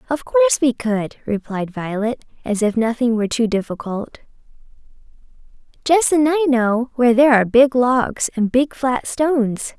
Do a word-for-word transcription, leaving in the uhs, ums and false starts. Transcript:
"Of course we could," replied Violet, as if nothing were too difficult. "Jess and I know where there are big logs and big flat stones,"